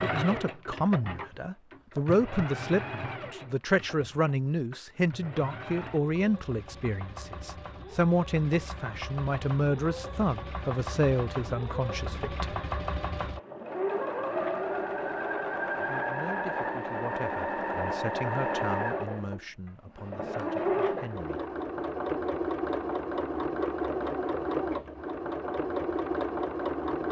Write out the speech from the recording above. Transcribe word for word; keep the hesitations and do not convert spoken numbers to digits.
It was not a common murder. The rope and the slip knot, the treacherous running noose, hinted darkly at Oriental experiences. Somewhat in this fashion might a murderous thug have assailed his unconscious victim. She had no difficulty whatever in setting her tongue in motion upon the subject of Henry.